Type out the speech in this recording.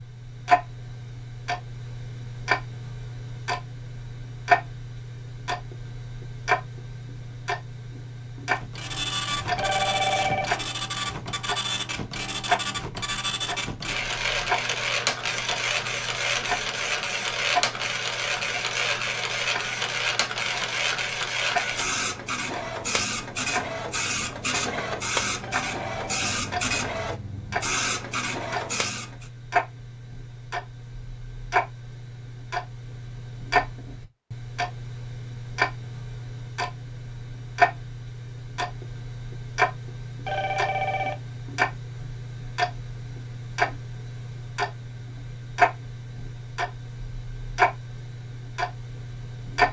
(no speech)